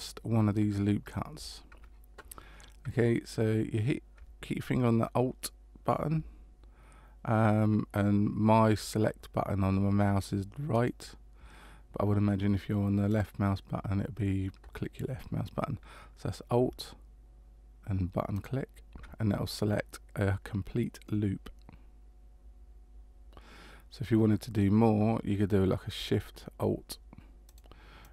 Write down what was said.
one of these loop cuts. Okay, so you keep your finger on the Alt button, and my select button on my mouse is right, but I would imagine if you're on the left mouse button it would be click your left mouse button. So that's Alt and button click, and that will select a complete loop. So if you wanted to do more, you could do like a Shift Alt,